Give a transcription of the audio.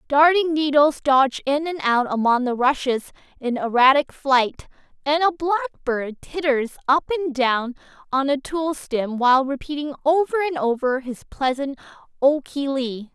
Darting needles dodge in and out among the rushes in erratic flight, and a blackbird titters up and down on a tool stem while repeating over and over his pleasant "O-ki-li."